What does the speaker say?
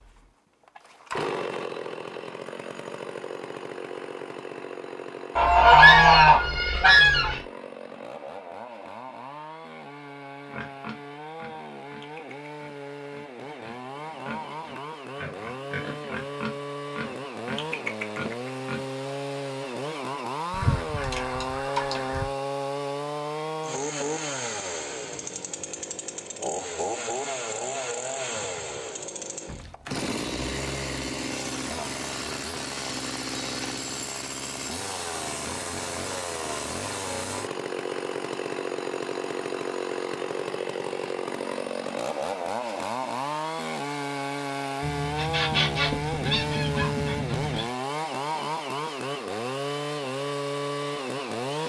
(no speech)